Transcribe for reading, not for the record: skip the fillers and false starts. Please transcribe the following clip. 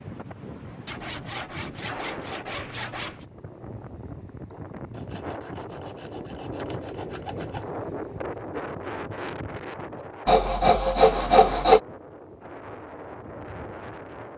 (no speech)